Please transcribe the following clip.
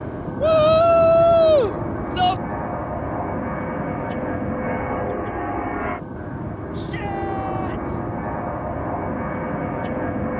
Woo! So shit!